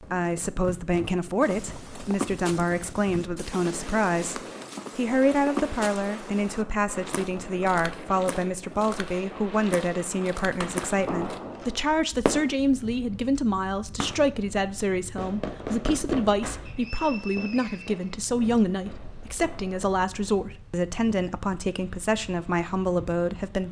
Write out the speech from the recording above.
I suppose the bank can afford it, Mr. Dunbar exclaimed with a tone of surprise. He hurried out of the parlor and into a passage leading to the yard, followed by Mr. Balderby, who wondered at his senior partner's excitement. The charge that Sir James Lee had given to Miles to strike at his adversary's helm was a piece of advice he probably would not have given to so young a knight, excepting as a last resort. His attendant, upon taking possession of my humble abode, have been